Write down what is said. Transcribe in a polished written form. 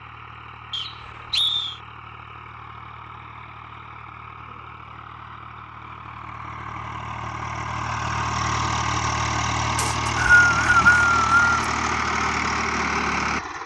(no speech)